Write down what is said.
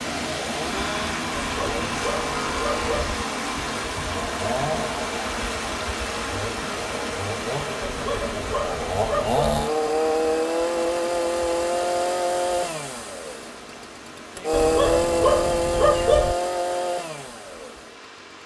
(no speech)